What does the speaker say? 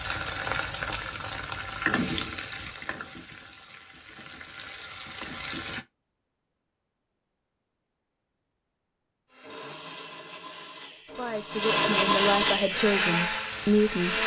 Aspires to Richmond in the life I had chosen, amuse me.